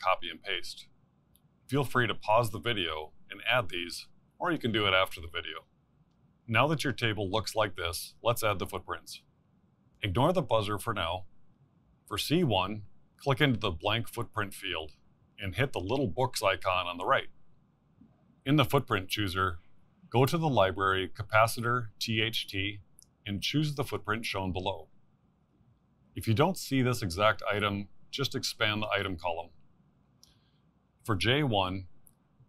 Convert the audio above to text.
copy and paste. Feel free to pause the video and add these, or you can do it after the video. Now that your table looks like this, let's add the footprints. Ignore the buzzer for now. For C1, click into the blank footprint field and hit the little books icon on the right. In the footprint chooser, go to the library capacitor THT and choose the footprint shown below. If you don't see this exact item, just expand the item column. For J1,